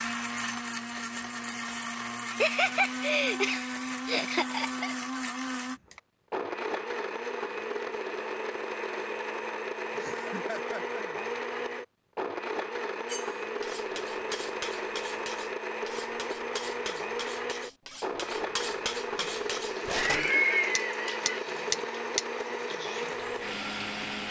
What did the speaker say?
(no speech)